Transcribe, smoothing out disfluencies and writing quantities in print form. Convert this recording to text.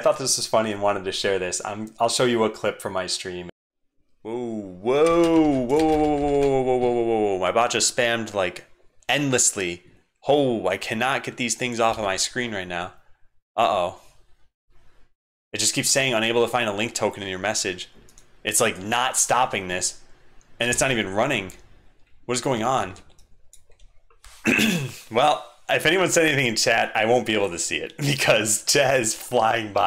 I thought this was funny and wanted to share this. I'll show you a clip from my stream. Whoa. My bot just spammed like endlessly. Oh, I cannot get these things off of my screen right now. Uh-oh. It just keeps saying unable to find a link token in your message. It's like not stopping this. And it's not even running. What is going on? Well, if anyone said anything in chat, I won't be able to see it because chat is flying by.